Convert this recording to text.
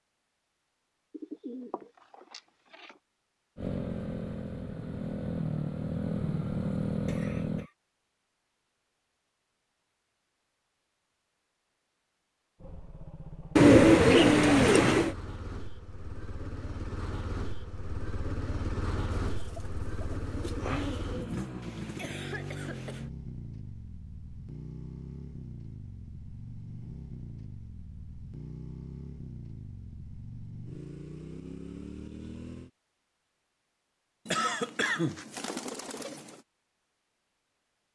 (no speech)